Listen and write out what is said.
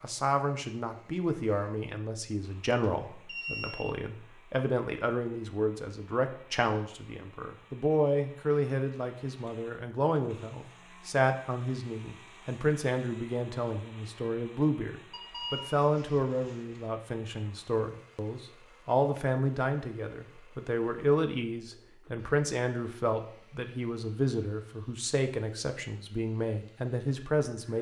A sovereign should not be with the army unless he is a general, said Napoleon, evidently uttering these words as a direct challenge to the emperor. The boy, curly-headed like his mother and glowing with health, sat on his knee, and Prince Andrew began telling him the story of Bluebeard, but fell into a reverie without finishing the story. All the family dined together, but they were ill at ease, and Prince Andrew felt that he was a visitor for whose sake an exception was being made, and that his presence made